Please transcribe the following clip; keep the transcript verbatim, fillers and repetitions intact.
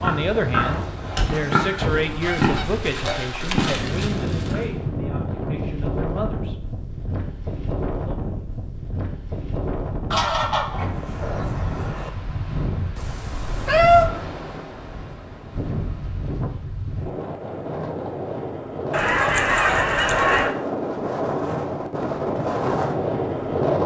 On the other hand, their six or eight years of book education had weaned them away from the occupation of their mothers.